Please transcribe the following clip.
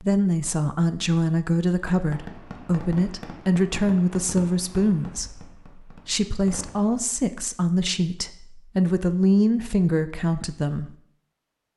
Then they saw Aunt Joanna go to the cupboard, open it, and return with the silver spoons. She placed all 6 on the sheet, and with a lean finger counted them.